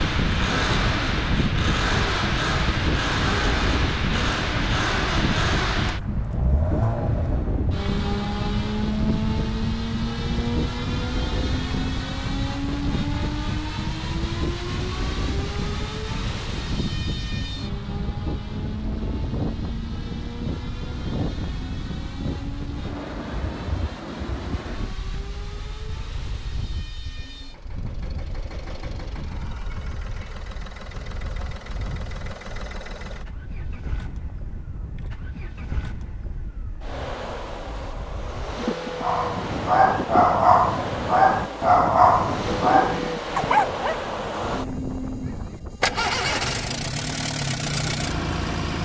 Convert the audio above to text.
(no speech)